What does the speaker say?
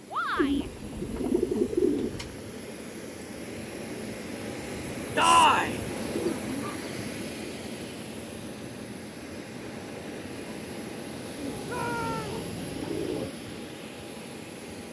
Why? Die!